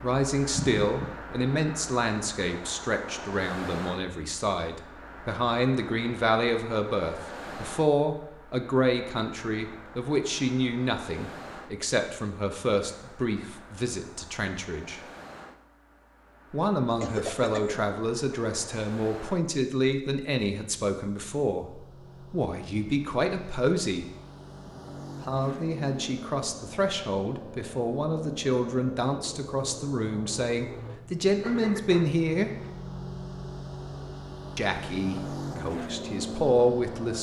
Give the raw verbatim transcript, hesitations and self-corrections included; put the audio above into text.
Rising still, an immense landscape stretched around them on every side. Behind, the green valley of her birth. Before, a grey country of which she knew nothing, except from her first brief visit to Trantridge. One among her fellow travellers addressed her more pointedly than any had spoken before. "Why, you be quite a posy." Hardly had she crossed the threshold before one of the children danced across the room, saying, "The gentleman's been here." Jackie coaxed his poor witless